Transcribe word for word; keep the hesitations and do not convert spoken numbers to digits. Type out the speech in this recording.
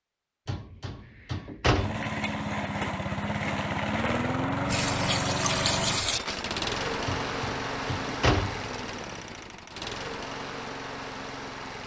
(no speech)